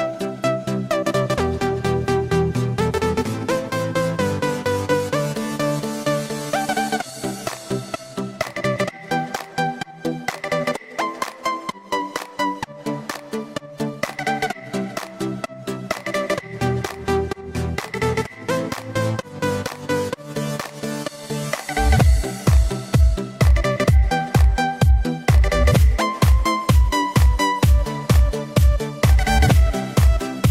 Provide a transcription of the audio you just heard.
(no speech)